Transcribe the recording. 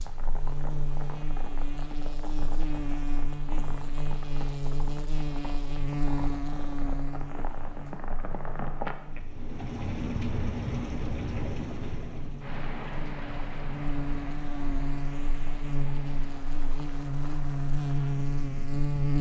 (no speech)